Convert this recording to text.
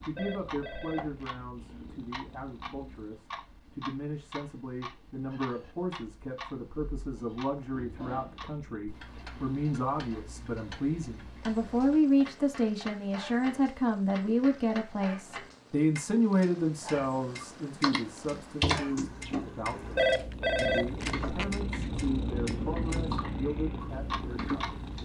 to give up their pleasure grounds to the agriculturists, to diminish sensibly the number of horses kept for the purposes of luxury throughout the country, were means obvious but unpleasing. And before we reached the station, the assurance had come that we would get a place. They insinuated themselves into the substances about them, and the impediments to their progress yielded at their time.